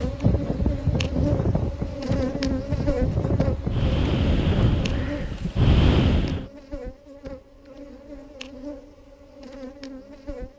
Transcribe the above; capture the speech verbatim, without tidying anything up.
(no speech)